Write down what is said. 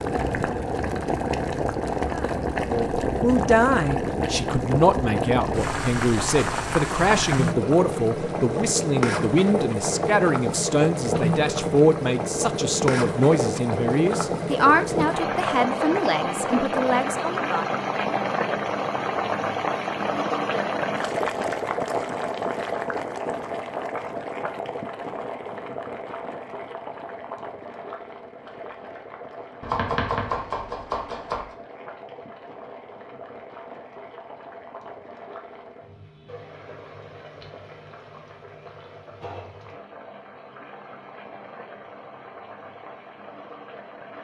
We'll die. She could not make out what the kangaroo said, for the crashing of the waterfall, the whistling of the wind and the scattering of stones as they dashed forward made such a storm of noises in her ears. The arms now took the head from the legs and put the legs on the bottom.